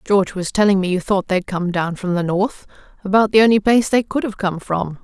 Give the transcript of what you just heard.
George was telling me you thought they'd come down from the north, about the only place they could have come from.